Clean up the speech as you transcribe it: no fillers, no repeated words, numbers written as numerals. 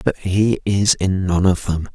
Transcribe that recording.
but he is in none of them.